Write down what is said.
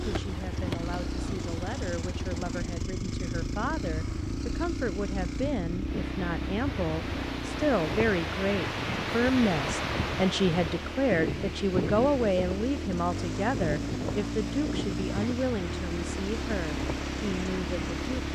Could she have been allowed to see the letter which her lover had written to her father, the comfort would have been, if not ample, still very great, firmness, and she had declared that she would go away and leave him altogether if the Duke should be unwilling to receive her. He knew that the Duke